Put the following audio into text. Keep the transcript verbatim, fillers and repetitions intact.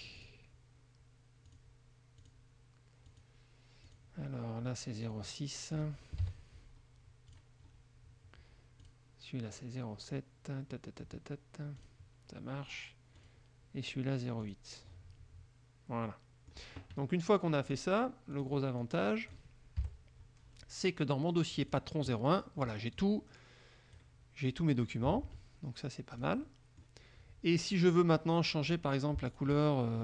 Alors là c'est zéro six. Celui-là c'est zéro sept. Ça marche. Et celui-là zéro huit. Voilà. Donc une fois qu'on a fait ça, le gros avantage, c'est que dans mon dossier patron zéro un, voilà, j'ai tout, j'ai tous mes documents. Donc ça c'est pas mal. Et si je veux maintenant changer par exemple la couleur... Euh,